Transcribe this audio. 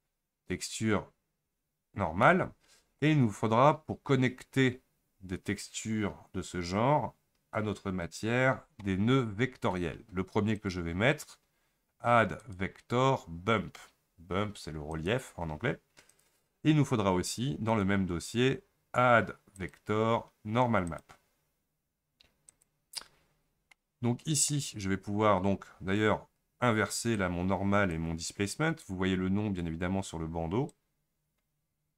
texture normale. Et il nous faudra, pour connecter des textures de ce genre à notre matière, des nœuds vectoriels. Le premier que je vais mettre, Add Vector Bump. Bump, c'est le relief en anglais. Et il nous faudra aussi, dans le même dossier, Add Vector Normal Map. Donc ici, je vais pouvoir donc d'ailleurs inverser là mon normal et mon displacement. Vous voyez le nom bien évidemment sur le bandeau.